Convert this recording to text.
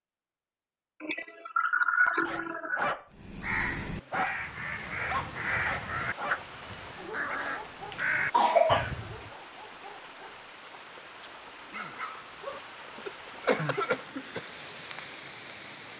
(no speech)